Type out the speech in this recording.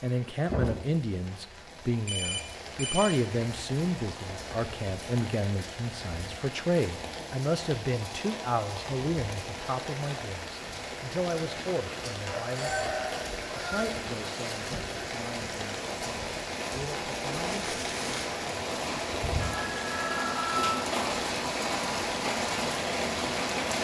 an encampment of Indians being there, a party of them soon visited our camp and began making signs for trade. I must have been 2 hours hallooing at the top of my voice until I was forced from the violent the sight of those things